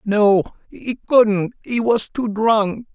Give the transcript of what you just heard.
No, he couldn't. He was too drunk.